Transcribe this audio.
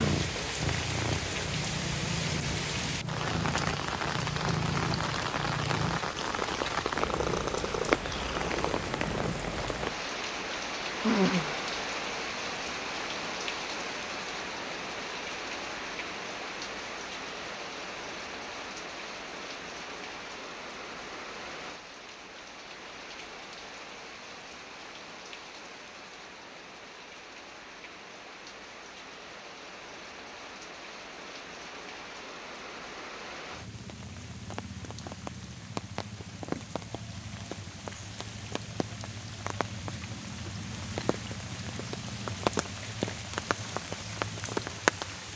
(no speech)